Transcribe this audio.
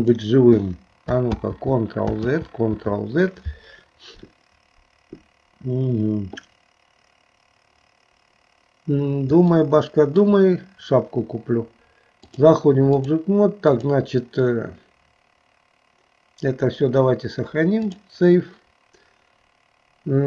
быть живым. А ну-ка, Ctrl-Z, Ctrl-Z. Думай, башка, думай. Шапку куплю. Заходим в Object Mode. Так, значит, это все давайте сохраним. Save.